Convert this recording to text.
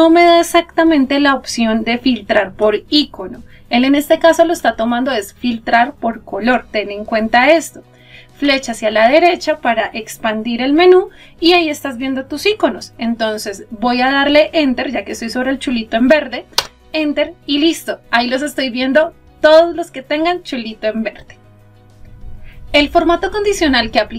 no me da exactamente la opción de filtrar por icono. Él en este caso lo está tomando es filtrar por color. Ten en cuenta esto. Flecha hacia la derecha para expandir el menú y ahí estás viendo tus iconos. Entonces voy a darle Enter, ya que estoy sobre el chulito en verde. Enter y listo. Ahí los estoy viendo todos los que tengan chulito en verde. El formato condicional que aplica